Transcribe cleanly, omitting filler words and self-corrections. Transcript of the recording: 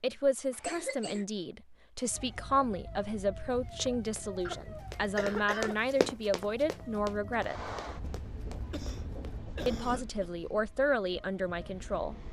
It was his custom indeed to speak calmly of his approaching dissolution, as of a matter neither to be avoided nor regretted. It positively or thoroughly under my control.